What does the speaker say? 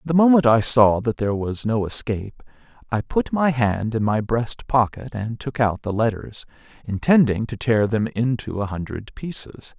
The moment I saw that there was no escape, I put my hand in my breast pocket and took out the letters, intending to tear them into 100 pieces.